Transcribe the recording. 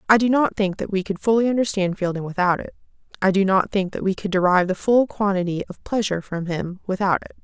I do not think that we could fully understand Fielding without it. I do not think that we could derive the full quantity of pleasure from him without it.